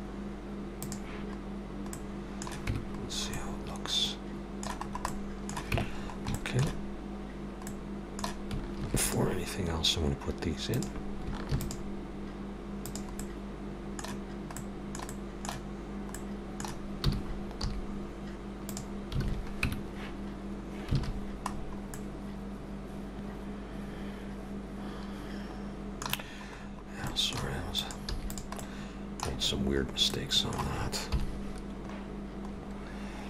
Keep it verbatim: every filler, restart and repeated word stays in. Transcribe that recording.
Let's see how it looks. Okay. Before anything else, I'm going to put these in. Sorry, I was made some weird mistakes on that.